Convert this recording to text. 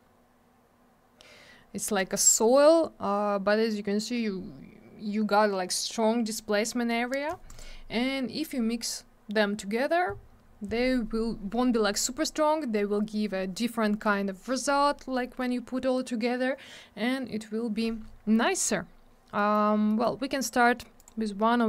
It's like a soil, but as you can see, you got like strong displacement area, and if you mix them together, they won't be like super strong. They will give a different kind of result, like when you put all together, and it will be nicer. Well, we can start with one